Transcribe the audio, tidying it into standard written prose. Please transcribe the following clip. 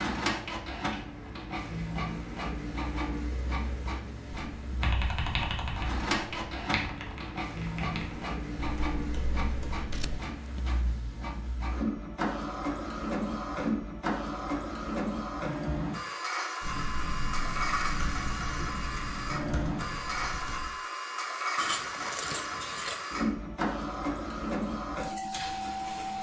(no speech)